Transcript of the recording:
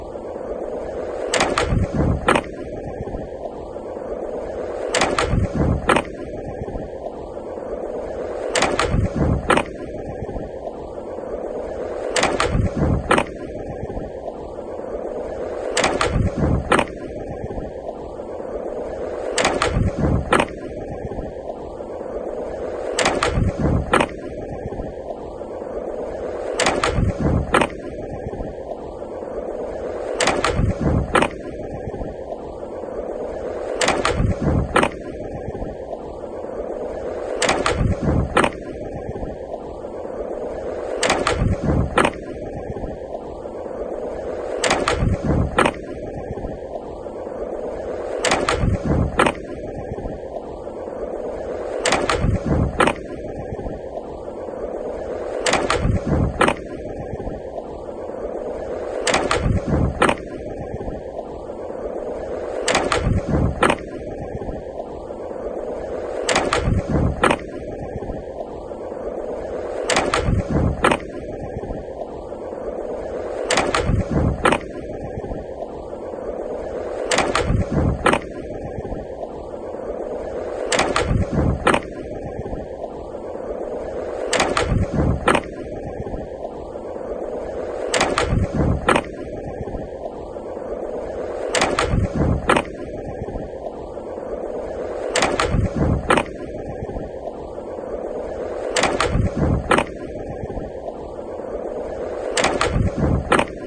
(no speech)